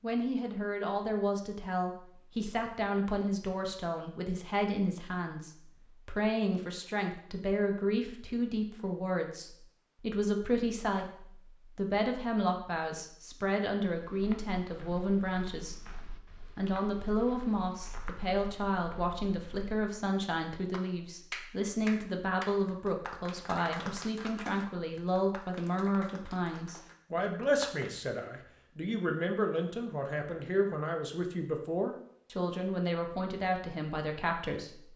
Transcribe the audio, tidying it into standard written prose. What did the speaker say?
When he had heard all there was to tell, he sat down upon his doorstone with his head in his hands, praying for strength to bear a grief too deep for words. It was a pretty sight. The bed of hemlock boughs spread under a green tent of woven branches, and on the pillow of moss the pale child watching the flicker of sunshine through the leaves, listening to the babble of a brook close by, or sleeping tranquilly lulled by the murmur of the pines. "Why, bless me," said I, "do you remember, Linton, what happened here when I was with you before?" Children when they were pointed out to him by their captors.